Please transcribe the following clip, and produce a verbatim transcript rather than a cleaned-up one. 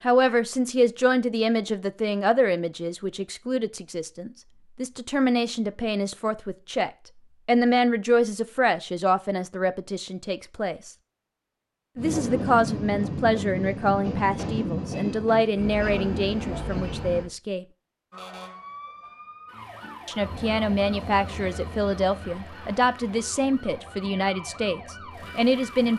However, since he has joined to the image of the thing other images which exclude its existence, this determination to pain is forthwith checked, and the man rejoices afresh as often as the repetition takes place. This is the cause of men's pleasure in recalling past evils, and delight in narrating dangers from which they have escaped. Of piano manufacturers at Philadelphia adopted this same pitch for the United States, and it has been in